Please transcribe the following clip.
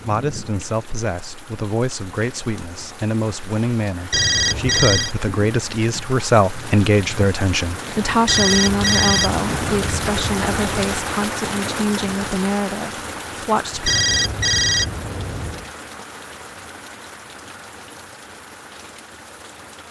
Modest and self-possessed, with a voice of great sweetness and a most winning manner, she could, with the greatest ease to herself, engage their attention. Natasha leaning on her elbow, the expression of her face constantly changing with the narrative, watched